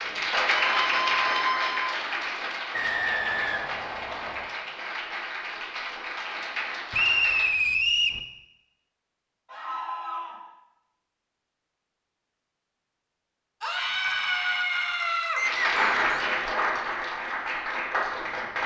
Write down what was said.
(no speech)